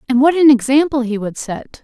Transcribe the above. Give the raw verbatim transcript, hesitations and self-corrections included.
and what an example he would set.